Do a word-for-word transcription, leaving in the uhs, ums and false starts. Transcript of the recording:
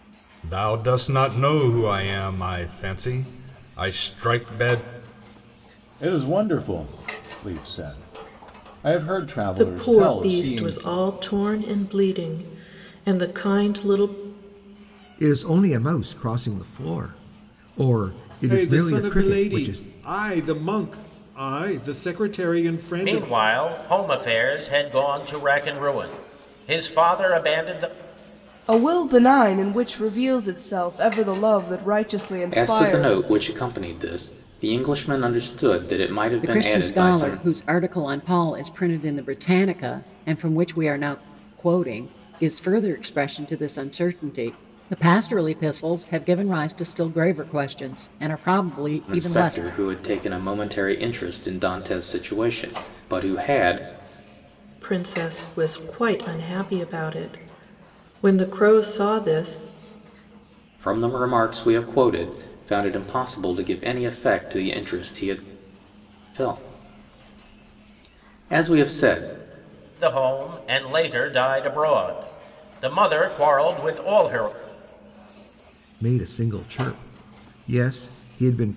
Thou dost not know who I am, I fancy. I strike bed. It is wonderful, Leif said. I have heard travelers the poor tell beast she... was all torn and bleeding, and the kind little... It is only a mouse crossing the floor. Or it hey, is merely a cricket, lady. Which is... I, the monk. I, the secretary and friend Meanwhile, of... home affairs had gone to rack and ruin. His father abandoned the... A will benign in which reveals itself ever the love that righteously inspires... As to the note which accompanied this, the Englishman understood that it might have the been Christian added by some... whose article on Paul is printed in the Britannica, and from which we are now quoting, is further expression to this uncertainty. The pastoral epistles have given rise to still graver questions, and are probably An even less... An inspector who had taken a momentary interest in Dantes' situation, but who had... Princess was quite unhappy about it. When the crows saw this... From the remarks we have quoted, found it impossible to give any effect to the interest he had felt. As we have said... The home, and later died abroad. The mother quarreled with all her... Made a single chirp. Yes, he had been